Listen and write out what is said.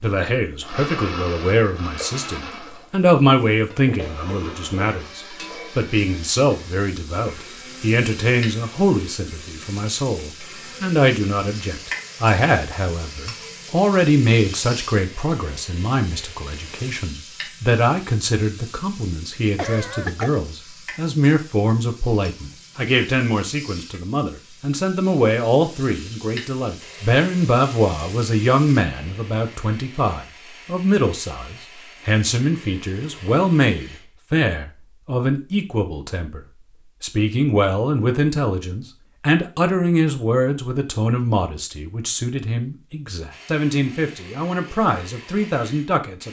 De la Haye is perfectly well aware of my system, and of my way of thinking on religious matters, but being himself very devout, he entertains a holy sympathy for my soul, and I do not object. I had, however, already made such great progress in my mystical education that I considered the compliments he addressed to the girls as mere forms of politeness. I gave 10 more sequins to the mother, and sent them away all 3 in great delight. Baron Bavois was a young man of about 25, of middle size, handsome in features, well made, fair, of an equable temper, speaking well and with intelligence, and uttering his words with a tone of modesty which suited him exactly. 1750, I won a prize of 3,000 ducats at